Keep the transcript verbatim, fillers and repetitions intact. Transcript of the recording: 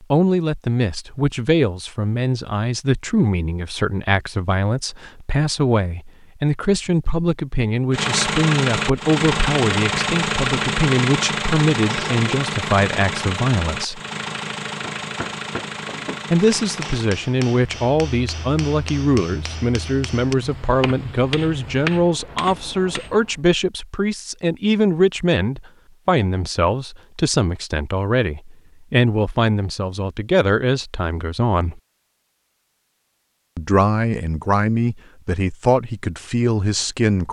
Only let the mist, which veils from men's eyes the true meaning of certain acts of violence, pass away, and the Christian public opinion which is springing up would overpower the extinct public opinion which permitted and justified acts of violence. And this is the position in which all these unlucky rulers, ministers, members of parliament, governors, generals, officers, archbishops, priests, and even rich men find themselves to some extent already, and will find themselves altogether as time goes on. Dry and grimy, that he thought he could feel his skin